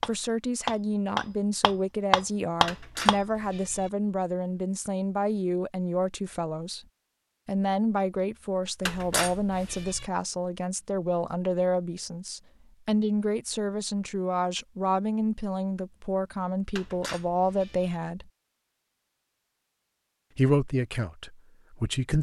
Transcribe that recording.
For certes had ye not been so wicked as ye are, never had the 7 brethren been slain by you and your 2 fellows. And then by great force they held all the knights of this castle against their will under their obeisance, and in great service and truage, robbing and pilling the poor common people of all that they had. He wrote the account, which he